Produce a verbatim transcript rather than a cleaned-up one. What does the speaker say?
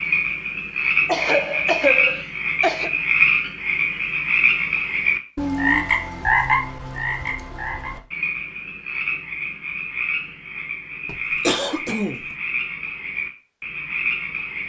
(no speech)